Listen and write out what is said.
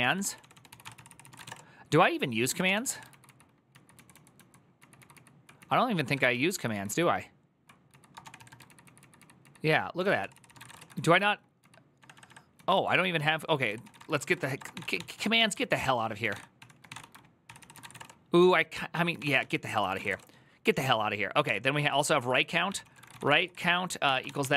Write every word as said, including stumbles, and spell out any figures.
Commands. Do I even use commands? I don't even think I use commands, do I? Yeah, look at that. Do I not? Oh, I don't even have... Okay, let's get the... Commands, get the hell out of here. Ooh, I, I mean, yeah, get the hell out of here. Get the hell out of here. Okay, then we also have right count. Right count uh, equals that.